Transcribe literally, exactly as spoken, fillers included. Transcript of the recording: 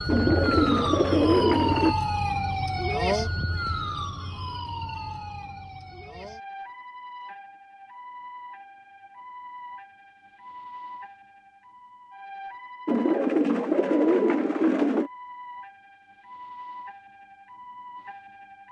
(no speech)